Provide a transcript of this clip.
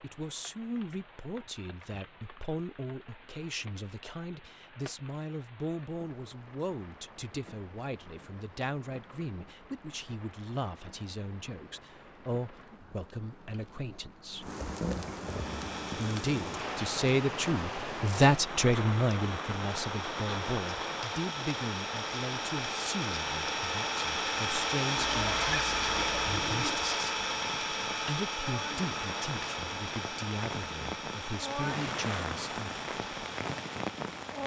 It was soon reported that upon all occasions of the kind the smile of Bonnebonne was wont to differ widely from the downright grin with which he would laugh at his own jokes, or welcome an acquaintance. Indeed, to say the truth, that trait of mind in the philosophic Bonnebonne did begin at length to assume the character of strange intensity and mysticism, and appeared deeply tinctured with the diablerie of his favourite genres of